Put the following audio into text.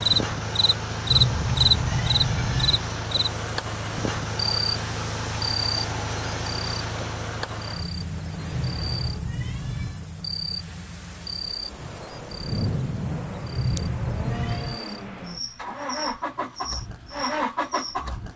(no speech)